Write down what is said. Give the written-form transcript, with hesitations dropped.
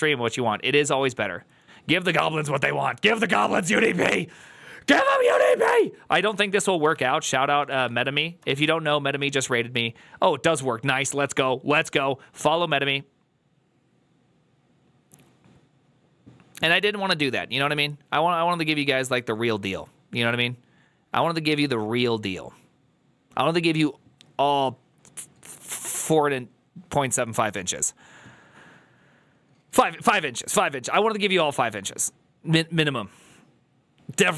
stream what you want. It is always better. Give the goblins what they want. Give the goblins UDP. Give them UDP! I don't think this will work out. Shout out Metame. If you don't know, Metame just raided me. Oh, it does work. Nice. Let's go. Let's go. Follow Metame. And I didn't want to do that. You know what I mean? I wanted to give you guys like the real deal. You know what I mean? I wanted to give you the real deal. I wanted to give you all 4.75 inches. 5 inches. 5 inches. I wanted to give you all 5 inches. Minimum. Definitely.